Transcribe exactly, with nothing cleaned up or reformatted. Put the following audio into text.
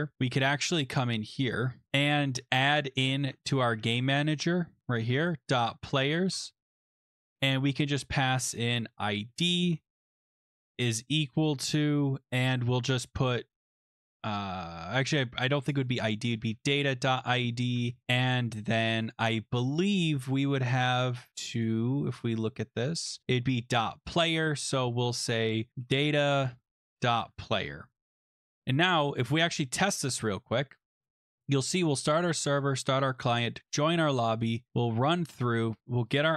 we could actually come in here and add in to our game manager right here, dot players. And we can just pass in I D is equal to, and we'll just put, uh, actually, I, I don't think it would be I D, it'd be data.id. And then I believe we would have to, if we look at this, it'd be dot player. So we'll say data.player. And now if we actually test this real quick, you'll see we'll start our server, start our client, join our lobby, we'll run through, we'll get our